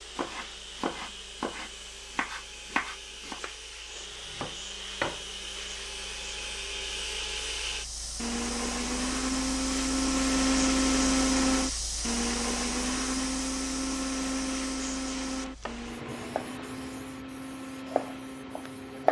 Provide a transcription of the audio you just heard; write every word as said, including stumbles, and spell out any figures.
(no speech)